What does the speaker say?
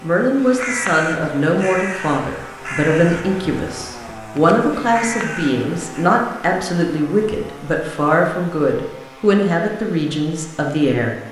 Merlin was the son of no mortal father, but of an incubus, one of a class of beings not absolutely wicked, but far from good, who inhabit the regions of the air.